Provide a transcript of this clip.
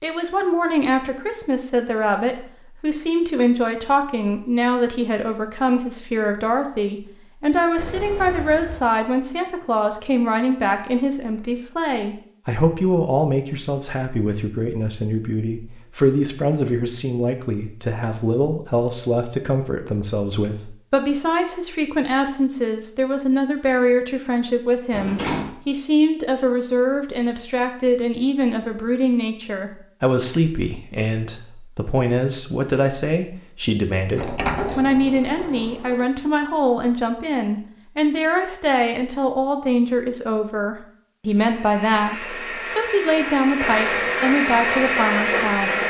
It was one morning after Christmas, said the rabbit, who seemed to enjoy talking now that he had overcome his fear of Dorothy, and I was sitting by the roadside when Santa Claus came riding back in his empty sleigh. I hope you will all make yourselves happy with your greatness and your beauty, for these friends of yours seem likely to have little else left to comfort themselves with. But besides his frequent absences, there was another barrier to friendship with him. He seemed of a reserved and abstracted and even of a brooding nature. I was sleepy, and the point is, what did I say? She demanded. When I meet an enemy, I run to my hole and jump in, and there I stay until all danger is over. He meant by that. So he laid down the pipes and went back to the farmer's house.